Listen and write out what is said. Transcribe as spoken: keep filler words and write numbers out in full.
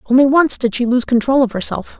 Only once did she lose control of herself.